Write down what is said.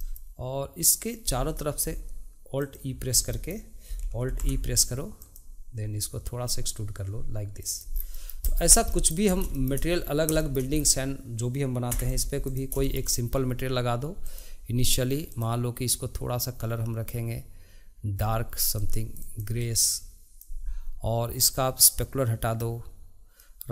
और इसके चारों तरफ से Alt E प्रेस करके Alt E प्रेस करो, देन इसको थोड़ा सा एक्सट्रूड कर लो लाइक दिस। तो ऐसा कुछ भी हम मटेरियल अलग अलग बिल्डिंग्स एंड जो भी हम बनाते हैं इस पर भी कोई एक सिंपल मटेरियल लगा दो इनिशियली। मान लो कि इसको थोड़ा सा कलर हम रखेंगे डार्क समथिंग ग्रेस, और इसका आप स्पेकुलर हटा दो,